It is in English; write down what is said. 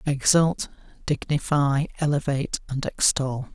Exalt, dignify, elevate and extol.